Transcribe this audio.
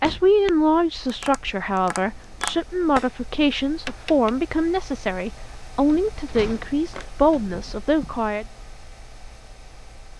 As we enlarge the structure, however, certain modifications of form become necessary, owing to the increased boldness of the required